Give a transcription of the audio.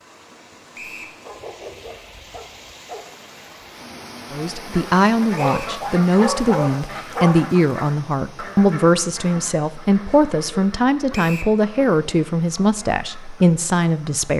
The eye on the watch, the nose to the wind, and the ear on the heart. Mumbled verses to himself, and Porthos from time to time pulled a hair or two from his mustache, in sign of despair.